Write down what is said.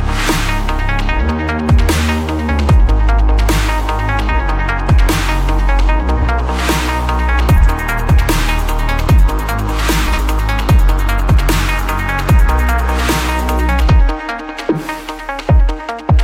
(no speech)